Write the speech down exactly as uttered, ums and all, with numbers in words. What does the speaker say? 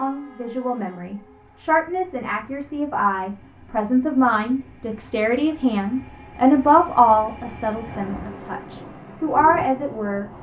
visual memory, sharpness and accuracy of eye, presence of mind, dexterity of hand, and above all a subtle sense of touch, who are, as it were,